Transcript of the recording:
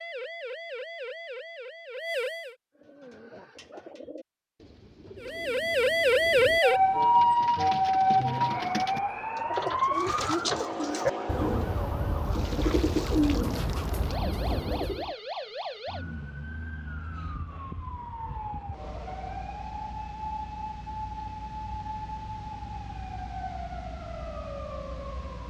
(no speech)